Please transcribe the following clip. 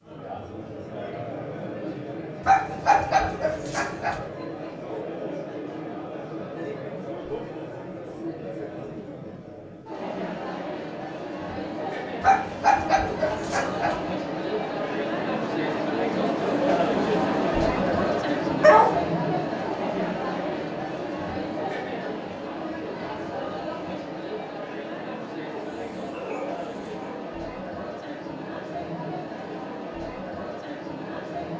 (no speech)